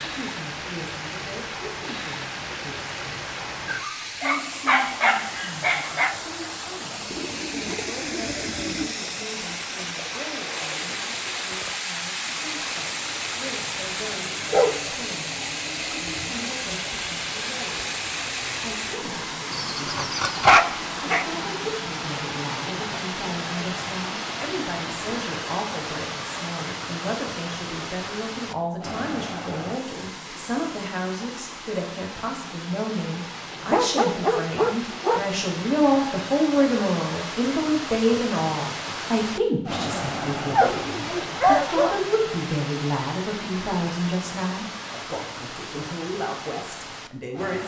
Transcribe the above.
Excuse me, listen to this. Listen to this acoustic. This is P5 P5 representing students in the grade area with our teacher. Yes, they're going to be singing and we are going to sing together. I think you can do this. I think you're going to do it. Everybody got it right as well? Everybody says you're awful bright and smart. Your mother thinks you'll be better looking all the time as you grow older. Some of the houses, for they can't possibly know me, I shouldn't be frightened, and I shall reel off the whole rigmarole, invalid, babe, and all. I think she said forgiven. Her father would be very glad of a few thousand just now. What with the whole out west, and they were